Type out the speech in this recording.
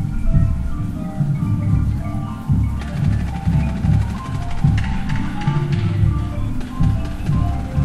(no speech)